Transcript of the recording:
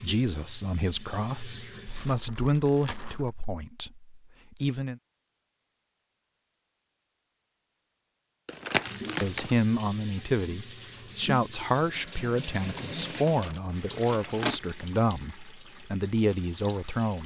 Jesus on his cross must dwindle to a point, even in his hymn on the Nativity shouts harsh puritanical scorn on the oracle stricken dumb and the deities overthrown.